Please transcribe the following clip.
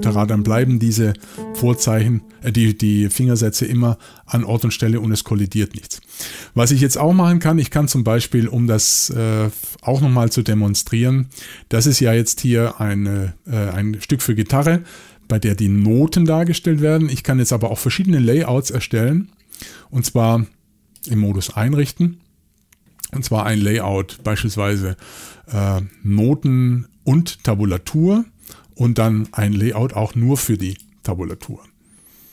Terrain, dann bleiben diese Vorzeichen, die Fingersätze immer an Ort und Stelle und es kollidiert nichts. Was ich jetzt auch machen kann, ich kann zum Beispiel, um das auch nochmal zu demonstrieren, das ist ja jetzt hier ein Stück für Gitarre, bei der die Noten dargestellt werden. Ich kann jetzt aber auch verschiedene Layouts erstellen, und zwar im Modus Einrichten. Und zwar ein Layout, beispielsweise Noten und Tabulatur, und dann ein Layout auch nur für die Tabulatur.